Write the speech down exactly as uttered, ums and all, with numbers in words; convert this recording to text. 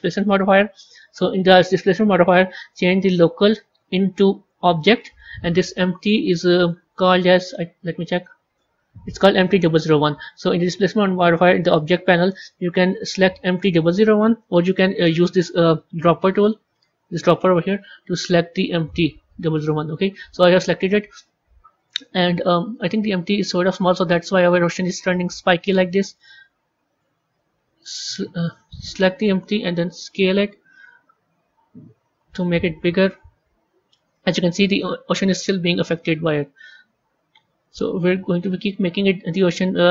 displacement modifier. So in the displacement modifier, change the local into object, and this empty is uh, called as uh, let me check. It's called empty zero zero one. So in the displacement modifier in the object panel, you can select empty zero zero one, or you can uh, use this uh, dropper tool, this dropper over here, to select the empty zero zero one. Okay, so I have selected it, and um, I think the empty is sort of small, so that's why our ocean is turning spiky like this. S uh, select the empty and then scale it to make it bigger. As you can see, the ocean is still being affected by it. So we're going to keep making it the ocean uh,